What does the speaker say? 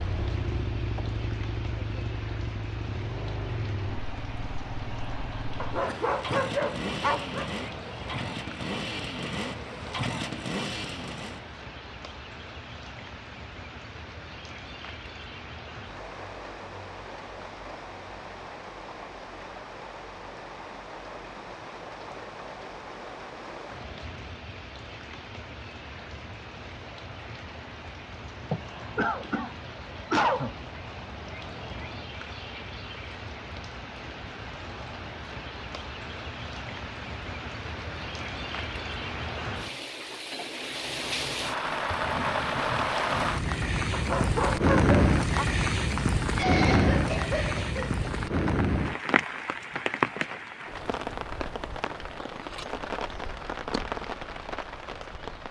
(no speech)